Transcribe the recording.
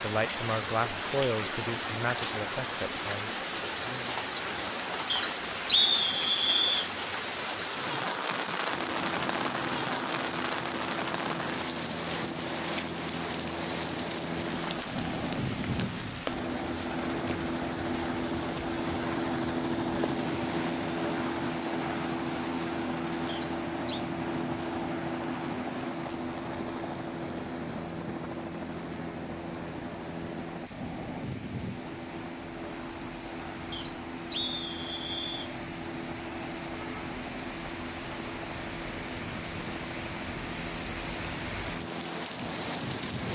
The light from our glass foils produces magical effects at times.